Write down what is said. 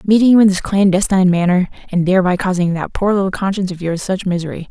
meeting you in this clandestine manner, and thereby causing that poor little conscience of yours such misery.